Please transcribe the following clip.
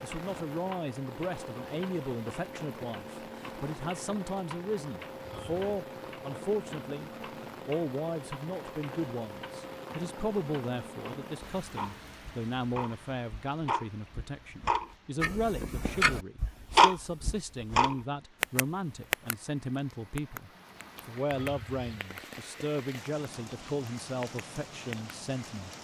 This would not arise in the breast of an amiable and affectionate wife, but it has sometimes arisen, for, unfortunately, all wives have not been good ones. It is probable, therefore, that this custom, though now more an affair of gallantry than of protection, is a relic of chivalry still subsisting among that romantic and sentimental people. For where love reigns, disturbing jealousy doth call himself affection's sentinel.